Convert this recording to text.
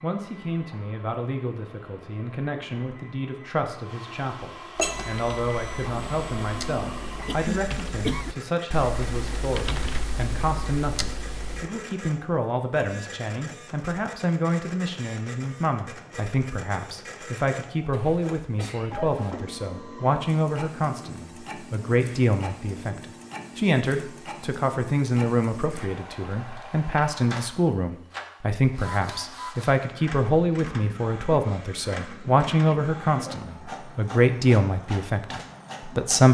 Once he came to me about a legal difficulty in connection with the deed of trust of his chapel, and although I could not help him myself, I directed him to such help as was afforded, and cost him nothing. It will keep him curl all the better, Miss Channing, and perhaps I am going to the missionary meeting with Mamma. I think perhaps, if I could keep her wholly with me for a 12-month or so, watching over her constantly, a great deal might be effected. She entered, took off her things in the room appropriated to her, and passed into the schoolroom. I think perhaps, if I could keep her wholly with me for a 12-month or so, watching over her constantly, a great deal might be effected. But somehow